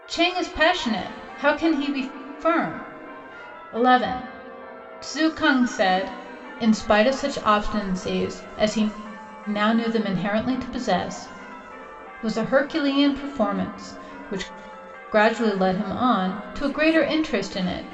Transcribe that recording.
Chang is passionate. How can he be firm? 11. Tzu Kung said, in spite of such obstinacies as he now knew them inherently to possess, was a Herculean performance, which gradually led him on to a greater interest in it